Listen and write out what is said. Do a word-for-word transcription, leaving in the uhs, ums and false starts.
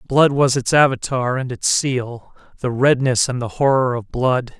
Blood was its avatar and its seal, the redness and the horror of blood.